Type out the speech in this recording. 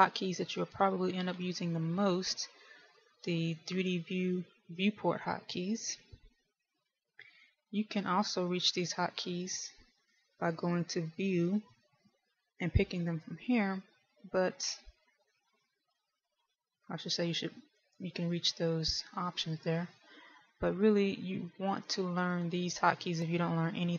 hotkeys that you'll probably end up using the most, the 3D view viewport hotkeys. You can also reach these hotkeys by going to View and picking them from here, but I should say you can reach those options there. But really, you want to learn these hotkeys if you don't learn anything